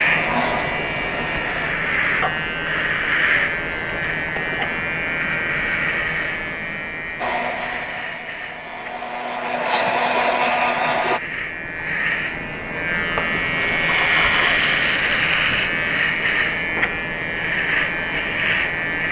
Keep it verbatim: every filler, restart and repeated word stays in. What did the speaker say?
(no speech)